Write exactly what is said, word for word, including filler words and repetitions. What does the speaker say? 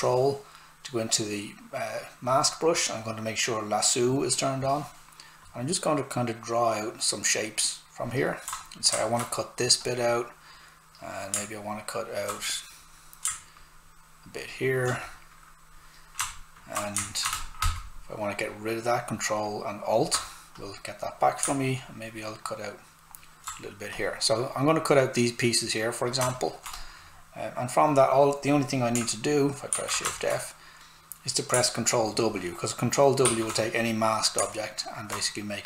control to go into the uh, mask brush. I'm going to make sure lasso is turned on. I'm just going to kind of draw out some shapes from here and say I want to cut this bit out, and maybe I want to cut out a bit here, and if I want to get rid of that, Control and Alt will get that back from me, and maybe I'll cut out a little bit here. So I'm going to cut out these pieces here, for example, um, and from that, all the only thing I need to do, if I press Shift F, is to press Control W, because Control W will take any masked object and basically make